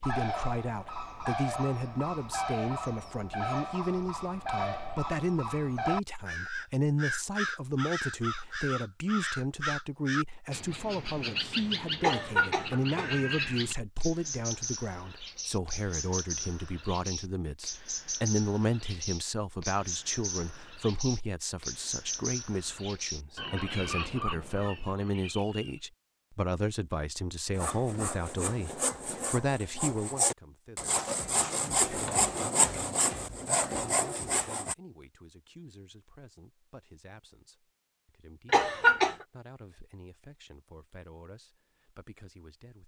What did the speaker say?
He then cried out that these men had not abstained from affronting him even in his lifetime, but that in the very daytime, and in the sight of the multitude, they had abused him to that degree as to fall upon what he had dedicated, and in that way of abuse had pulled it down to the ground. So Herod ordered him to be brought into the midst, and then lamented himself about his children, from whom he had suffered such great misfortunes, and because Antipater fell upon him in his old age. But others advised him to sail home without delay, for that if he were once come thither, any weight to his accusers at present but his absence. Look at him deeply, not out of any affection for Phaedorus, but because he was dead with